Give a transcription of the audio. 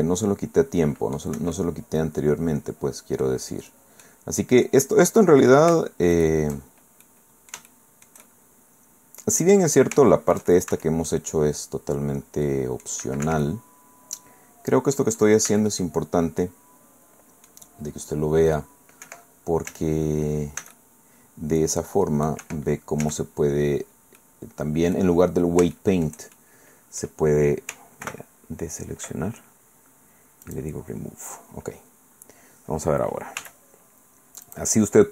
No se lo quité a tiempo, no se lo quité anteriormente, pues quiero decir. Así que esto en realidad, si bien es cierto, la parte esta que hemos hecho es totalmente opcional, creo que esto que estoy haciendo es importante de que usted lo vea, porque de esa forma ve cómo se puede, también en lugar del weight paint, se puede deseleccionar. Y le digo remove. Ok, vamos a ver ahora. Así usted